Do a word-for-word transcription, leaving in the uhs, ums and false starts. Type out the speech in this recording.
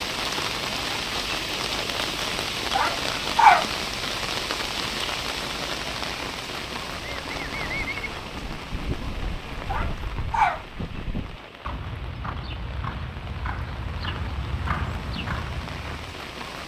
(no speech)